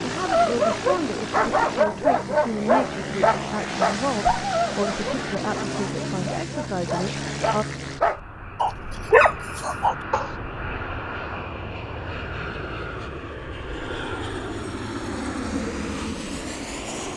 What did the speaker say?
How will respond if the particular traits of human nature to which the character involved, or the particular aptitude they're trying to exercise in it, are...